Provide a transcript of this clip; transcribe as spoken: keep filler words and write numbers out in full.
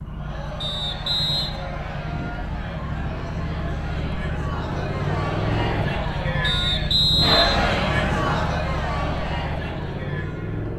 (no speech)